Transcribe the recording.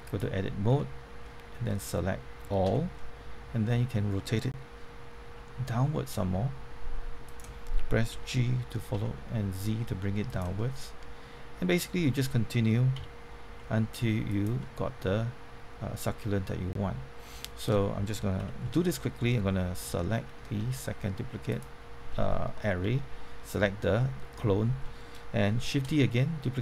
Go to edit mode and then select all, and then you can rotate it downwards some more. Press G to follow and Z to bring it downwards, and basically you just continue until you got the succulent that you want. So I'm just gonna do this quickly. I'm gonna select the second duplicate array, select the clone, and Shift D again, duplicate